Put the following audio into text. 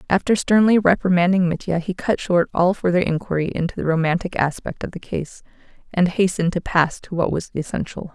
After sternly reprimanding Mitya, he cut short all further inquiry into the romantic aspect of the case, and hastened to pass to what was essential.